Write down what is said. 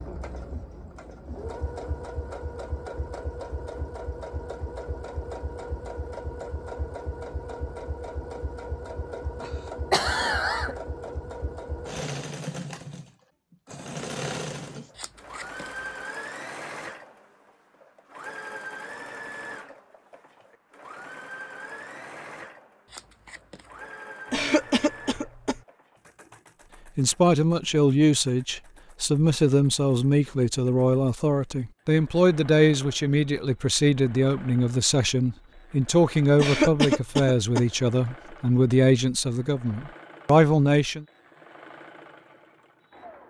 In spite of much ill usage, submitted themselves meekly to the royal authority. They employed the days which immediately preceded the opening of the session in talking over public affairs with each other and with the agents of the government. Rival nation